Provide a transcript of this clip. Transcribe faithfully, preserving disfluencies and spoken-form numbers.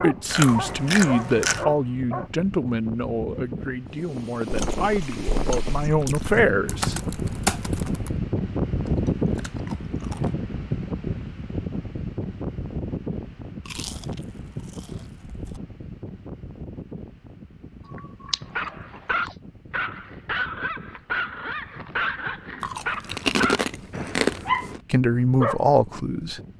It seems to me that all you gentlemen know a great deal more than I do about my own affairs. To remove all clues.